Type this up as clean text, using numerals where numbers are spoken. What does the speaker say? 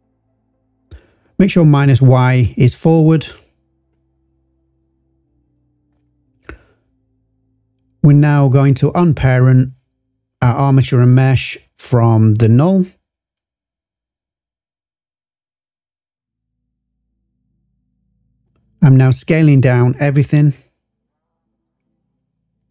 Make sure -Y is forward. We're now going to unparent our armature and mesh from the null. I'm now scaling down everything.